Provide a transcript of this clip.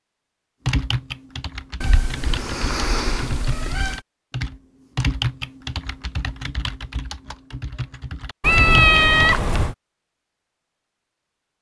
(no speech)